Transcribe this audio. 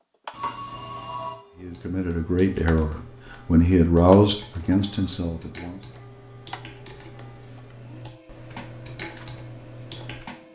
He had committed a great error when he had roused against himself at once.